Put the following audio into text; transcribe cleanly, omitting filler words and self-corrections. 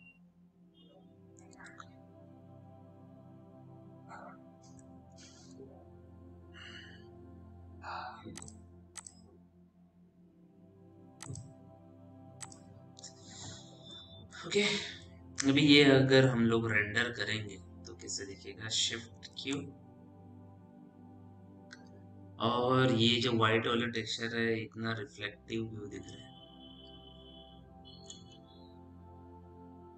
Okay, अभी ये अगर हम लोग रेंडर करेंगे तो कैसे दिखेगा, शिफ्ट क्यू, और ये जो व्हाइट वाला टेक्सचर है इतना रिफ्लेक्टिव व्यू दिख रहा है।